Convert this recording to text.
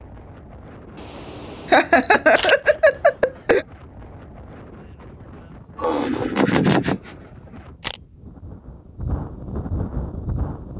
(no speech)